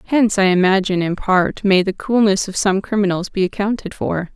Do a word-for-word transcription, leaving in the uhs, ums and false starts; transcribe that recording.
Hence, I imagine, in part, may the coolness of some criminals be accounted for.